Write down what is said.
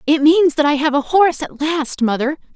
It means that I have a horse at last, Mother.